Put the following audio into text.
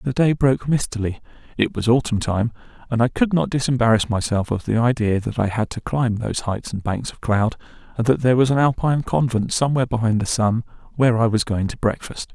The day broke mistily. It was autumn time, and I could not disembarrass myself of the idea that I had to climb those heights and banks of cloud, and that there was an Alpine convent somewhere behind the sun where I was going to breakfast.